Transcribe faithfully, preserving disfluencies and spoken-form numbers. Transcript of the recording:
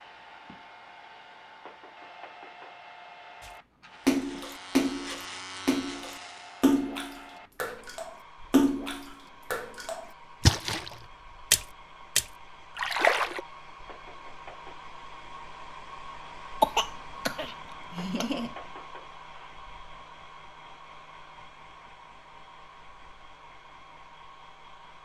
(no speech)